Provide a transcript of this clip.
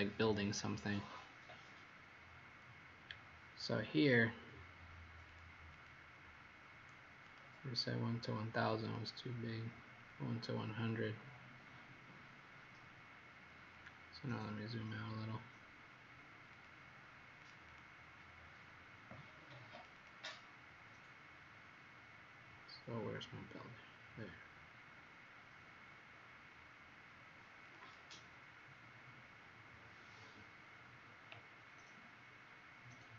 like building something. So here, we said 1 to 1000 was too big. 1 to 100. So now let me zoom out a little. So where's my building? There.